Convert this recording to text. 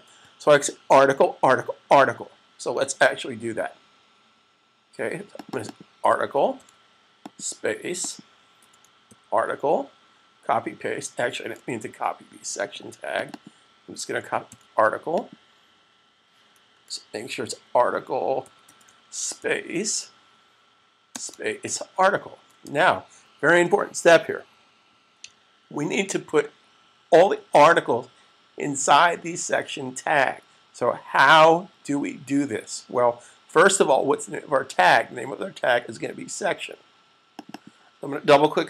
So I can say article, article, article. So let's actually do that. Okay, I'm going to say article, space, article, copy, paste. Actually, I didn't mean to copy the section tag. I'm just going to copy article. So make sure it's article, space, space, article. Now, very important step here. We need to put all the articles inside the section tag. So how do we do this? Well, first of all, what's the name of our tag? The name of our tag is going to be section. I'm going to double click